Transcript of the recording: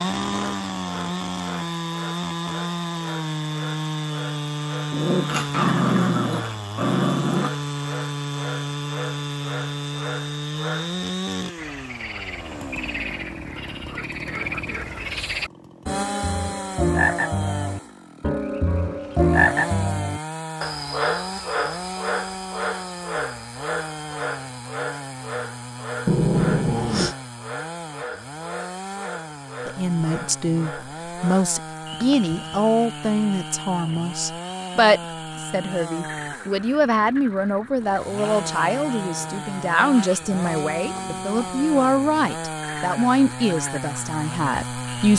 Inmates do most any old thing that's harmless. But, said Hervey, would you have had me run over that little child who was stooping down just in my way? But Philip, you are right. That wine is the best I had. You